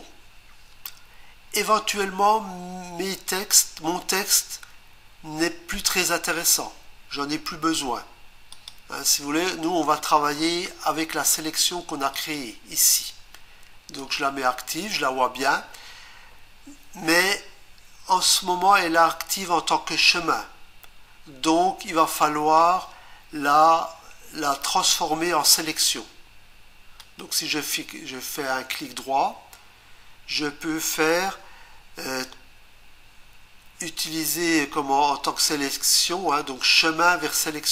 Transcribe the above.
éventuellement mon texte n'est plus très intéressant, j'en ai plus besoin. Si vous voulez, nous on va travailler avec la sélection qu'on a créée ici. Donc je la mets active, je la vois bien, mais en ce moment elle est active en tant que chemin. Donc il va falloir la transformer en sélection. Donc si je fais un clic droit, je peux faire utiliser en tant que sélection, donc chemin vers sélection.